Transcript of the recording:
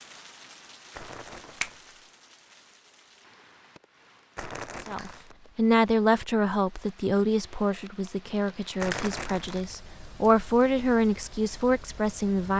and neither left her a hope that the odious portrait was the caricature of his prejudice, or afforded her an excuse for expressing the